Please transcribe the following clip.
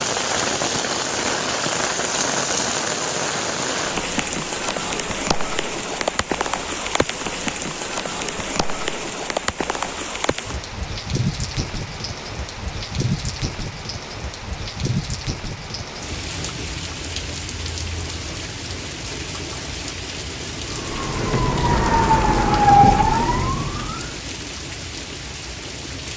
(no speech)